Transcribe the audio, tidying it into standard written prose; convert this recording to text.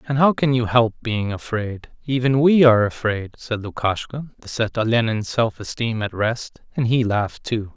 And how can you help being afraid? Even we are afraid, said Lukashka. This set Olenin's self-esteem at rest, and he laughed too.